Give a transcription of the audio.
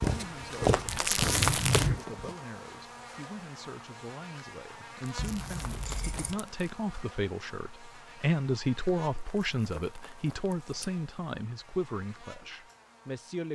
With a bow and arrows, he went in search of the lion's lair, and soon found he could not take off the fatal shirt, and as he tore off portions of it, he tore at the same time his quivering flesh. Monsieur